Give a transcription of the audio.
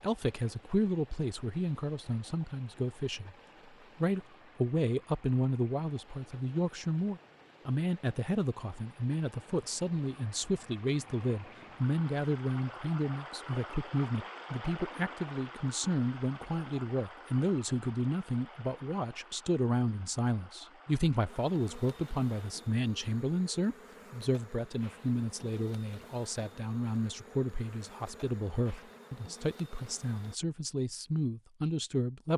Elphick has a queer little place where he and Cardlestone sometimes go fishing. Right away up in one of the wildest parts of the Yorkshire moor. A man at the head of the coffin, a man at the foot suddenly and swiftly raised the lid. The men gathered round, craned their necks with a quick movement. The people actively concerned went quietly to work, and those who could do nothing but watch stood around in silence. "You think my father was worked upon by this man Chamberlain, sir?" observed Breton a few minutes later when they had all sat down round Mr. Quarterpage's hospitable hearth. It was tightly pressed down, the surface lay smooth, undisturbed, level.